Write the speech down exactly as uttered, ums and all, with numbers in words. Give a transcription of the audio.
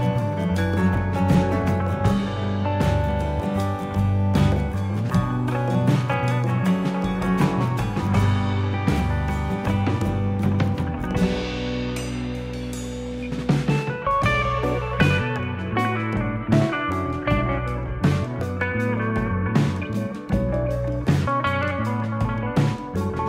(no speech)